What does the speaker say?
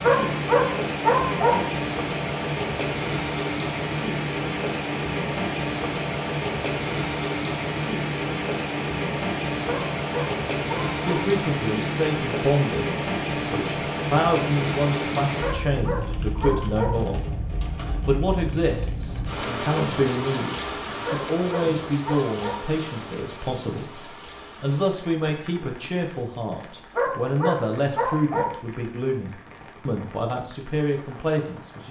You frequently state bonded, which allows me once fast chained to quit no more. But what exists and cannot be removed should always be borne as patiently as possible, and thus we may keep a cheerful heart when another less prudent would be gloomy, by that superior complaisance which